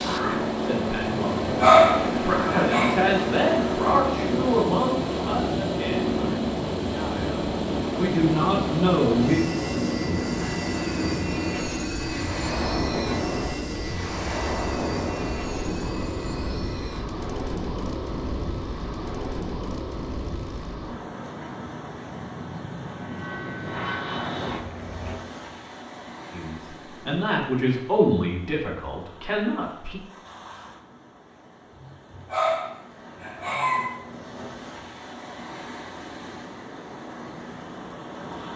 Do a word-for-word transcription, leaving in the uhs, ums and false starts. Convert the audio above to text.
said Pat glumly. "Rat-a-tat-tat, brought you among us again. We do not know him." And that which is only difficult cannot pl-